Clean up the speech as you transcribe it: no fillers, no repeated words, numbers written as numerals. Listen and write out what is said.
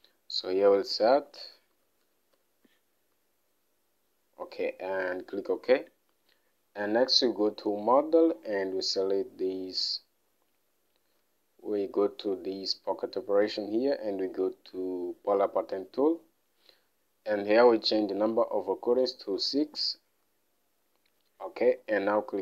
So here we'll set okay and click OK. And next we go to model and we select these. We go to this pocket operation here and we go to polar pattern tool, and here we change the number of occurrence to 6. Okay, and now click